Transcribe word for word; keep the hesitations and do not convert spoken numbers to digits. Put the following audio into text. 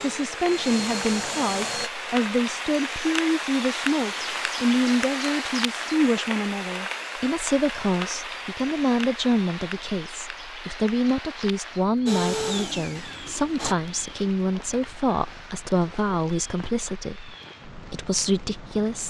The suspension had been caused as they stood peering through the smoke in the endeavor to distinguish one another. In a civil cause, you can demand adjournment of the case if there be not at least one knight on the jury. Sometimes the king went so far as to avow his complicity. It was ridiculous